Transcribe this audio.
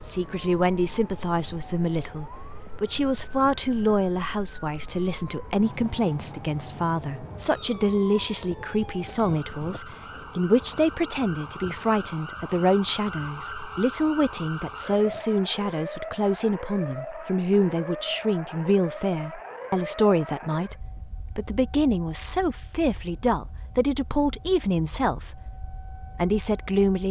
Secretly, Wendy sympathized with them a little, but she was far too loyal a housewife to listen to any complaints against father. Such a deliciously creepy song it was, in which they pretended to be frightened at their own shadows, little witting that so soon shadows would close in upon them, from whom they would shrink in real fear. I tell a story that night, but the beginning was so fearfully dull that it appalled even himself, and he said gloomily,